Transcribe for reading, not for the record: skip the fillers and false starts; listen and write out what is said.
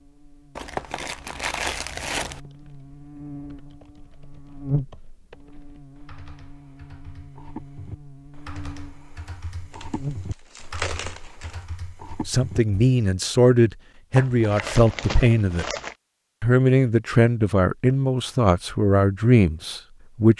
Something mean and sordid, Henriot felt the pain of it. Determining the trend of our inmost thoughts were our dreams, which